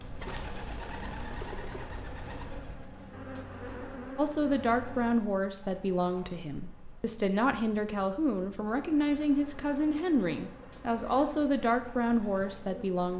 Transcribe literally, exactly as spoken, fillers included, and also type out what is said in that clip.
Also, the dark brown horse that belonged to him. This did not hinder Calhoun from recognizing his cousin Henry as also the dark brown horse that belonged